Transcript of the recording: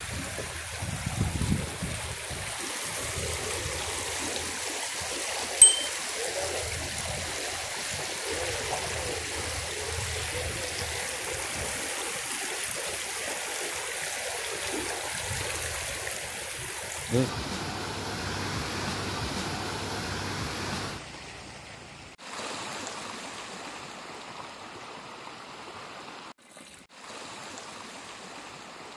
(no speech)